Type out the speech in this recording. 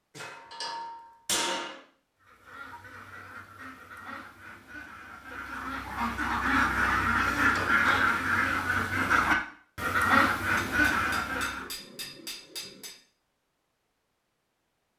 (no speech)